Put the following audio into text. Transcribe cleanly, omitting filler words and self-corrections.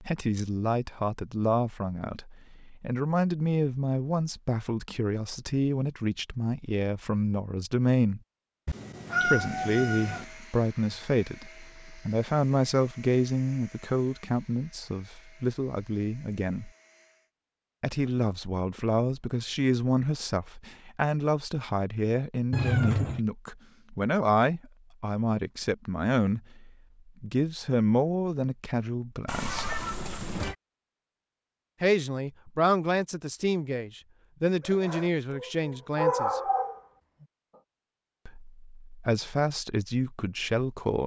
Hetty's light-hearted laugh rang out, and reminded me of my once baffled curiosity when it reached my ear from Nora's domain. Presently the brightness faded, and I found myself gazing at the cold countenance of Little Ugly again. Hetty loves wildflowers because she is one herself, and loves to hide here in their native nook, where no eye, I might except my own, gives her more than a casual glance. Occasionally, Brown glanced at the steam gauge. Then the two engineers would exchange glances. As fast as you could shell core.